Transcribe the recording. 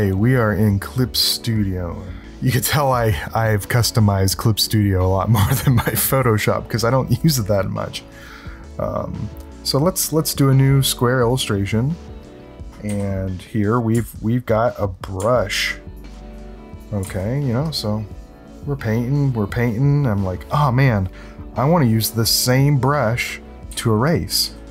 Hey, we are in Clip Studio. You can tell I've customized Clip Studio a lot more than my Photoshop because I don't use it that much. So let's do a new square illustration. And here we've got a brush. Okay, you know, so we're painting. I'm like, oh man, I want to use the same brush to erase.